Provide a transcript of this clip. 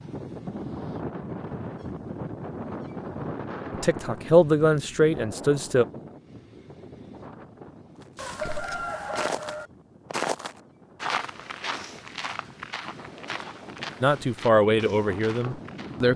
Tick-Tock held the gun straight and stood still. Not too far away to overhear them. They're